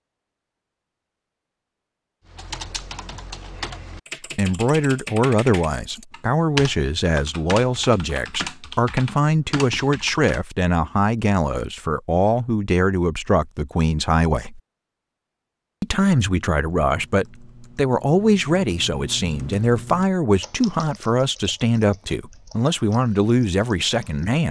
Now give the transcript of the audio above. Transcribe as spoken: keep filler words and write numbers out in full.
Embroidered or otherwise, our wishes as loyal subjects are confined to a short shrift and a high gallows for all who dare to obstruct the Queen's highway. Many times we tried to rush, but they were always ready, so it seemed, and their fire was too hot for us to stand up to, unless we wanted to lose every second hand.